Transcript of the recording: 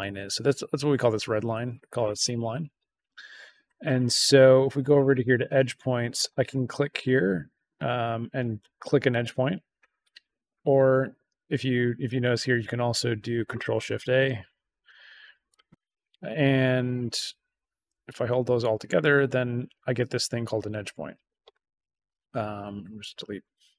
line is. So that's what we call this red line. Call it a seam line. And so if we go over to here to edge points, I can click here and click an edge point. Or if you notice here, you can also do Control-Shift-A. And if I hold those all together, then I get this thing called an edge point. Just delete